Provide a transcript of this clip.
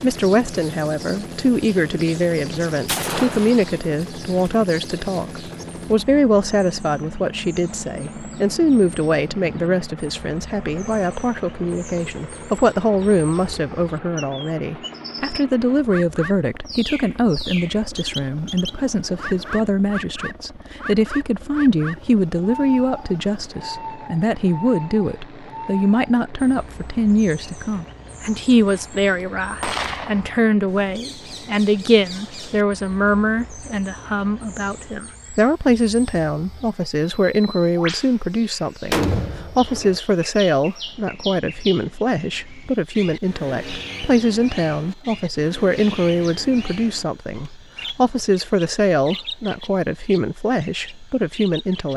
Mr. Weston, however, too eager to be very observant, too communicative to want others to talk, was very well satisfied with what she did say, and soon moved away to make the rest of his friends happy by a partial communication of what the whole room must have overheard already. After the delivery of the verdict, he took an oath in the justice room in the presence of his brother magistrates, that if he could find you, he would deliver you up to justice, and that he would do it, though you might not turn up for 10 years to come. And he was very wrath, and turned away, and again there was a murmur and a hum about him. There are places in town, offices, where inquiry would soon produce something. Offices for the sale, not quite of human flesh, but of human intellect. Places in town, offices where inquiry would soon produce something. Offices for the sale, not quite of human flesh, but of human intellect.